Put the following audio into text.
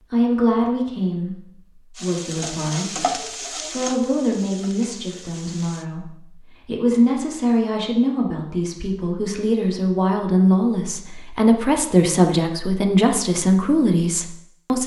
I am glad we came, was the reply. For a ruler may be mischief done tomorrow. It was necessary I should know about these people whose leaders are wild and lawless, and oppress their subjects with injustice and cruelties.